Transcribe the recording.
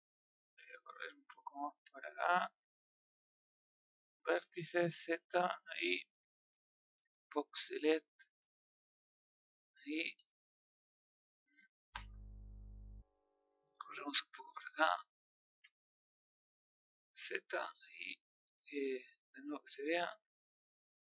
Voy a correr un poco más para acá. Vértice Z, ahí. Voxelet, ahí. Corremos un poco para acá. Z, ahí. De nuevo que se vea.